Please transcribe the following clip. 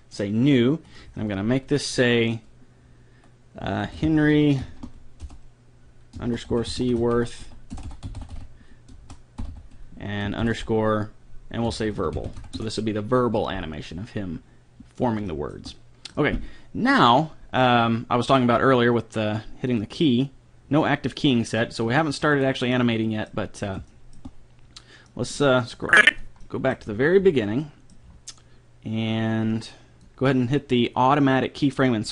say new, and I'm going to make this say Henry _Seaworth and _, and we'll say verbal. So this will be the verbal animation of him forming the words. Okay, now I was talking about earlier with hitting the key, no active keying set, so we haven't started actually animating yet, but let's go back to the very beginning and go ahead and hit the automatic keyframe